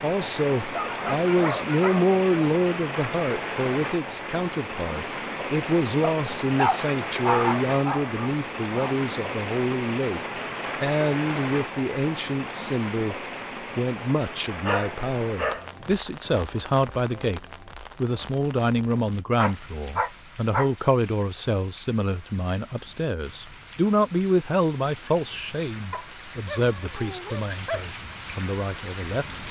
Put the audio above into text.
Also, I was no more lord of the heart, for with its counterpart, it was lost in the sanctuary yonder beneath the waters of the holy lake, and with the ancient symbol went much of my power. This itself is hard by the gate, with a small dining room on the ground floor, and a whole corridor of cells similar to mine upstairs. "Do not be withheld by false shame," observed the priest for my encouragement, from the right or the left.